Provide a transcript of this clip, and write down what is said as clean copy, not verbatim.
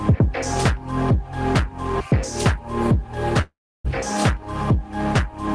(no speech)